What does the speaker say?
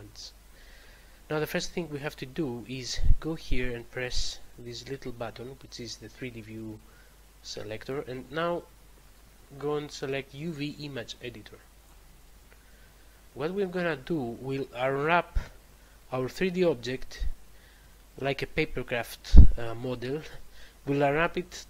commands. Now the first thing we have to do is go here and press this little button, which is the 3D view selector, and now go and select UV image editor. What we're gonna do, we'll unwrap our 3D object like a paper craft model. We'll unwrap it